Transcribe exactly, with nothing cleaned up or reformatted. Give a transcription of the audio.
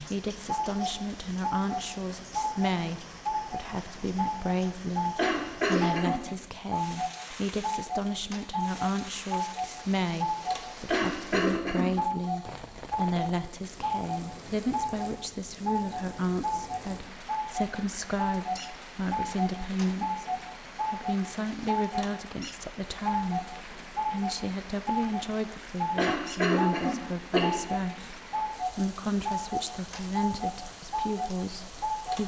Edith's astonishment and her Aunt Shaw's dismay would have to be met bravely when their letters came. Edith's astonishment and her Aunt Shaw's dismay would have to be met bravely when their letters came. Limits by which this rule of her aunt's had circumscribed Margaret's independence had been silently rebelled against at the time, and she had doubly enjoyed the free walks and rambles of her first life, and the contrast which they presented as pupils who